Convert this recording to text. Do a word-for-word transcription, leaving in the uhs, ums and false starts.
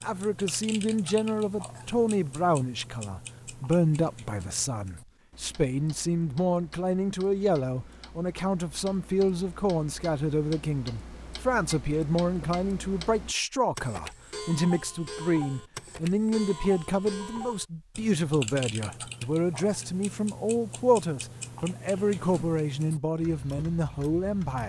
Africa seemed in general of a tawny brownish colour, burned up by the sun. Spain seemed more inclining to a yellow, on account of some fields of corn scattered over the kingdom. France appeared more inclining to a bright straw colour, intermixed with green, and England appeared covered with the most beautiful verdure, were addressed to me from all quarters, from every corporation and body of men in the whole empire.